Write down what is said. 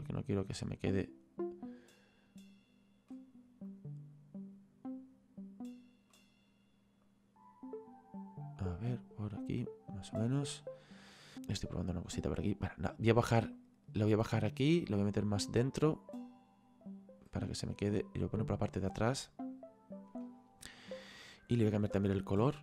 porque no quiero que se me quede. A ver, por aquí, más o menos. Estoy probando una cosita por aquí. Bueno, no, lo voy a bajar aquí, lo voy a meter más dentro para que se me quede, y lo voy a poner por la parte de atrás. Y le voy a cambiar también el color.